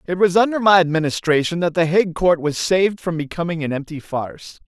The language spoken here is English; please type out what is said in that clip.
It was under my administration that the Hague Court was saved from becoming an empty farce.